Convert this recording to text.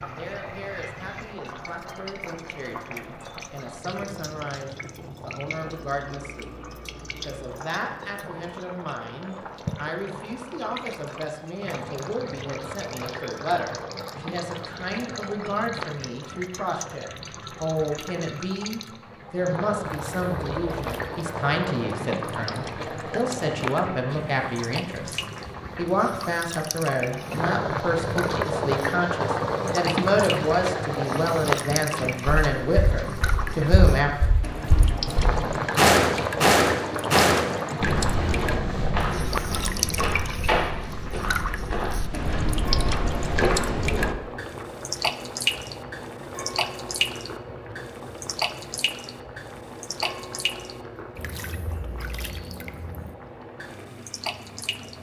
They're as happy as blackbirds on a cherry tree, and a summer sunrise, the owner of the garden asleep. Because of that apprehension of mine, I refused the office of best man till Willoughby had sent me a third letter. She has a kind of regard for me through Crossjet. Oh, can it be? There must be some delusion. He's kind to you, said the colonel. He'll set you up and look after your interests. He walked fast up the road, not the first consciously conscious that his motive was to be well in advance of Vernon Whitford, to whom, after